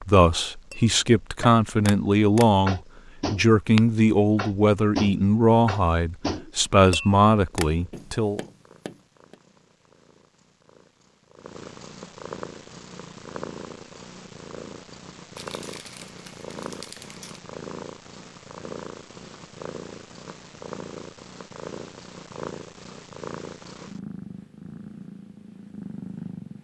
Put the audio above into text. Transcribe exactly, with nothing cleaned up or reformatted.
Thus he skipped confidently along, jerking the old weather-eaten rawhide spasmodically till